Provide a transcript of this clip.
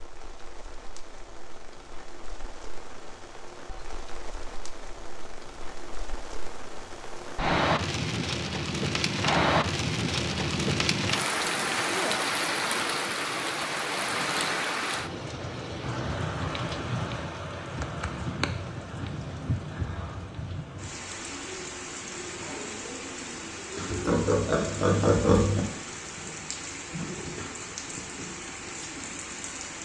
(no speech)